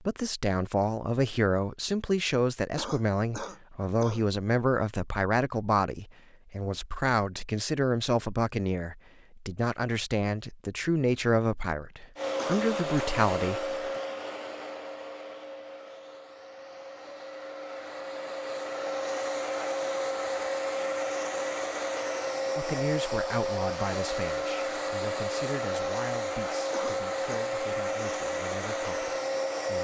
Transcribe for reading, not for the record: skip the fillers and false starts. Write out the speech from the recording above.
But this downfall of a hero simply shows that Esquemeling, although he was a member of the piratical body and was proud to consider himself a buccaneer, did not understand the true nature of a pirate. Under the brutality buccaneers were outlawed by the Spanish and were considered as wild beasts to be killed without mercy whenever caught.